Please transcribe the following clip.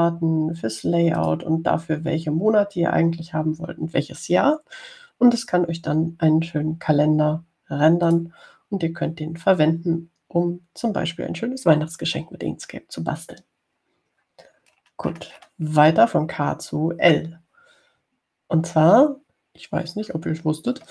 fürs Layout und dafür, welche Monate ihr eigentlich haben wollt und welches Jahr. Und es kann euch dann einen schönen Kalender rendern und ihr könnt den verwenden, um zum Beispiel ein schönes Weihnachtsgeschenk mit Inkscape zu basteln. Gut, weiter von K zu L. Und zwar, ich weiß nicht, ob ihr es wusstet,